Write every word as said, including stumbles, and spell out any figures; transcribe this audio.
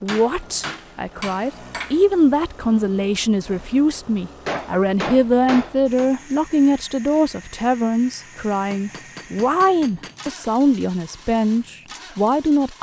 "What!" I cried, "even that consolation is refused me!" I ran hither and thither, knocking at the doors of taverns, crying: "Wine!" Soundly on his bench, why do not